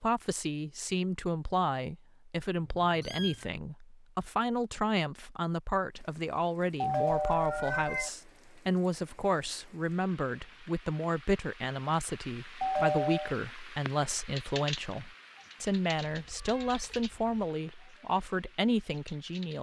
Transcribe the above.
Prophecy seemed to imply, if it implied anything, a final triumph on the part of the already more powerful house, and was of course remembered with the more bitter animosity by the weaker and less influential. And Manor still less than formally offered anything congenial